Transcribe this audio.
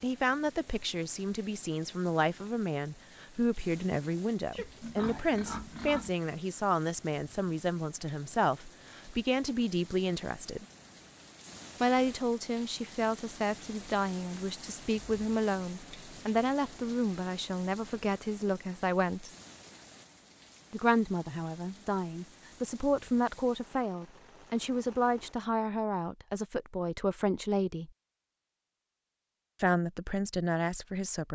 He found that the pictures seemed to be scenes from the life of a man who appeared in every window, and the prince, fancying that he saw in this man some resemblance to himself, began to be deeply interested. My lady told him she felt herself to be dying and wished to speak with him alone, and then I left the room, but I shall never forget his look as I went. The grandmother, however, dying, the support from that quarter failed, and she was obliged to hire her out as a footboy to a French lady. Found that the prince did not ask for his supper